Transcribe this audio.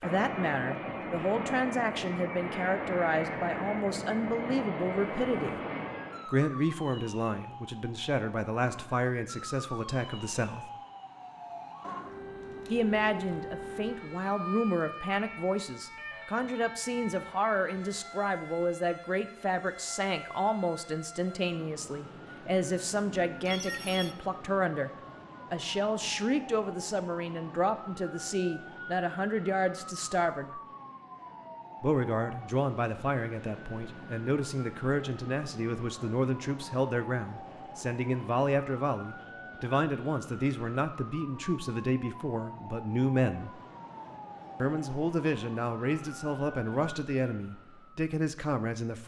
For that matter, the whole transaction had been characterized by almost unbelievable rapidity. Grant reformed his line, which had been shattered by the last fiery and successful attack of the South. He imagined a faint, wild rumor of panicked voices, conjured up scenes of horror indescribable as that great fabric sank almost instantaneously, as if some gigantic hand plucked her under. A shell shrieked over the submarine and dropped into the sea, not 100 yards to starboard. Beauregard, drawn by the firing at that point, and noticing the courage and tenacity with which the Northern troops held their ground, sending in volley after volley, divined at once that these were not the beaten troops of the day before, but new men. Sherman's whole division now raised itself up and rushed at the enemy. Dick and his comrades in the